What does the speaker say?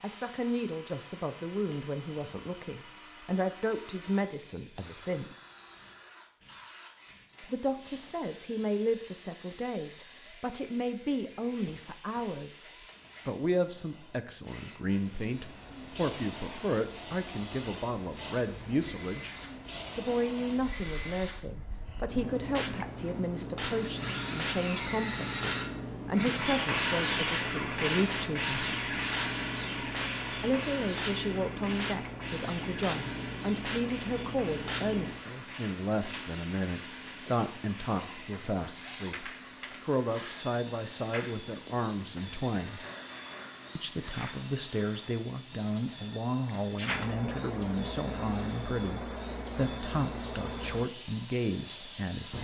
I stuck a needle just above the wound when he wasn't looking, and I've doped his medicine ever since. The doctor says he may live for several days, but it may be only for hours. But we have some excellent green paint, or if you prefer it, I can give a bottle of red mucilage. The boy knew nothing of nursing, but he could help Patsy administer potions and change complexes, and his presence was a distinct relief to her. A little later she walked on deck with Uncle John and pleaded her cause earnestly. In less than a minute, Dot and Tot were fast asleep, curled up side by side with their arms entwined. Reached the top of the stairs, they walked down a long hallway and entered a room so odd and pretty that Tot stopped short and gazed at it.